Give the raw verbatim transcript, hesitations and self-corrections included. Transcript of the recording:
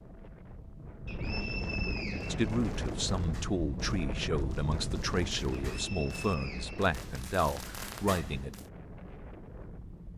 The root of some tall tree showed amongst the tracery of small ferns, black and dull, writhing at